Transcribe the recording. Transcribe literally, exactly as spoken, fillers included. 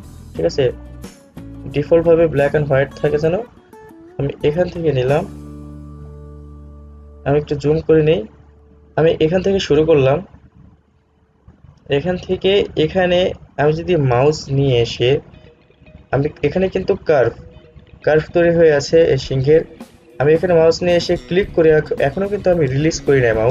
ঠিক আছে, ডিফল্টভাবে black and white থাকে যেন। আমি এখান থেকে নিলাম, আমি একটু জুম করে নিই। আমি এখান থেকে শুরু করলাম, এখান থেকে এখানে আমি যদি মাউস নিয়ে এসে আমি এখানে কিন্তু কার্ভ কার্ভ তৈরি হয়ে আছে এই সিংহের। আমি এখানে মাউস নিয়ে এসে ক্লিক করে এখনও কিন্তু আমি রিলিজ করি না মাউস।